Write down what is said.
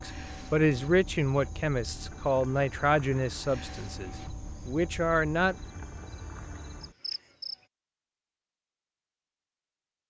but is rich in what chemists call nitrogenous substances, which are not